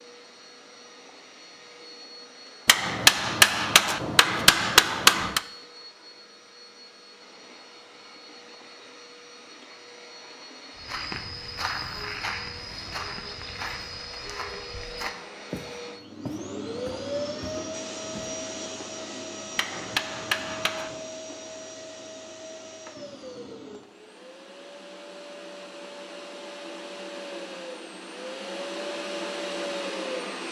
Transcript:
(no speech)